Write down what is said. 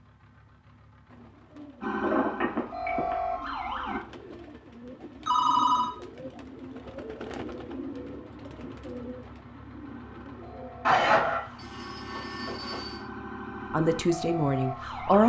On the Tuesday morning, Aurel